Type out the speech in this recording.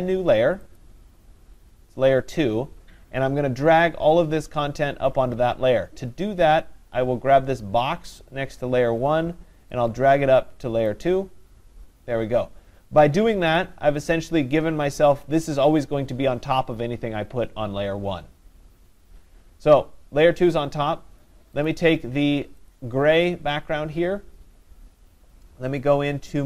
new layer. It's layer 2. And I'm going to drag all of this content up onto that layer. To do that, I will grab this box next to layer 1, and I'll drag it up to layer 2. There we go. By doing that, I've essentially given myself, this is always going to be on top of anything I put on layer 1. So layer 2 is on top. Let me take the gray background here. Let me go into